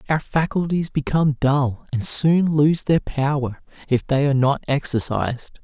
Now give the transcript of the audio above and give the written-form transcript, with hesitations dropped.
Our faculties become dull and soon lose their power if they are not exercised.